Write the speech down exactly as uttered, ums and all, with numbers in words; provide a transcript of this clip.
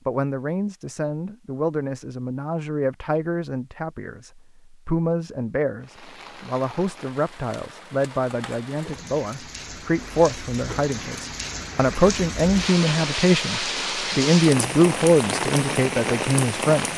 But when the rains descend, the wilderness is a menagerie of tigers and tapirs, pumas and bears, while a host of reptiles, led by the gigantic boa, creep forth from their hiding place. On approaching any human habitation, the Indians blew horns to indicate that they came as friends.